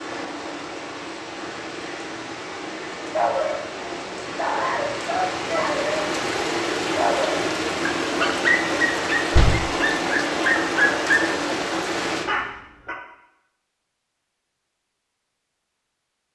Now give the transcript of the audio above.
(no speech)